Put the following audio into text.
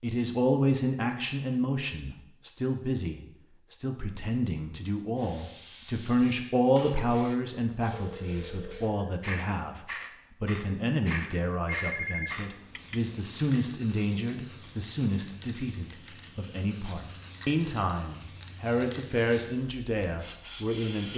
It is always in action and motion, still busy, still pretending to do all, to furnish all the powers and faculties with all that they have. But if an enemy dare rise up against it, it is the soonest endangered, the soonest defeated of any part. Meantime, Herod's affairs in Judea were in an